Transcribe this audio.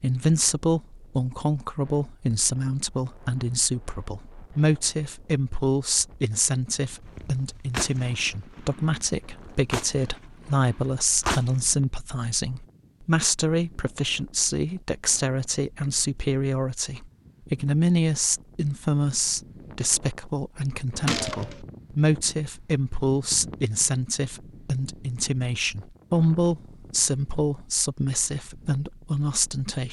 Invincible, unconquerable, insurmountable and insuperable. Motive, impulse, incentive and intimation. Dogmatic, bigoted, libellous and unsympathising. Mastery, proficiency, dexterity and superiority. Ignominious, infamous, despicable and contemptible. Motive, impulse, incentive and intimation. Humble, simple, submissive and unostentatious.